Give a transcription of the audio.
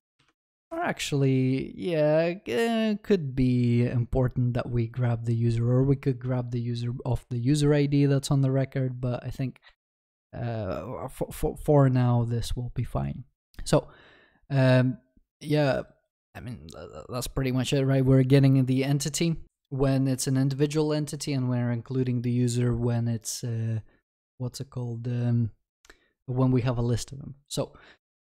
Or actually, yeah, it could be important that we grab the user, or we could grab the user off the user ID that's on the record, but I think for now this will be fine. So yeah, I mean, that's pretty much it, right? We're getting the entity when it's an individual entity, and we're including the user when it's what's it called, when we have a list of them. So